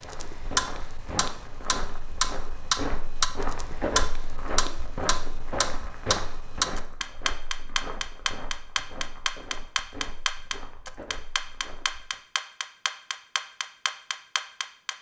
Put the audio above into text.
(no speech)